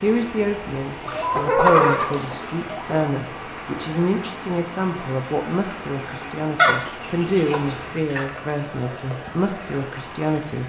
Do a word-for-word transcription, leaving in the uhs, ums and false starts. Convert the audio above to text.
Here is the opening of a poem called A Street Sermon, which is an interesting example of what muscular Christianity can do in the sphere of verse making. Muscular Christianity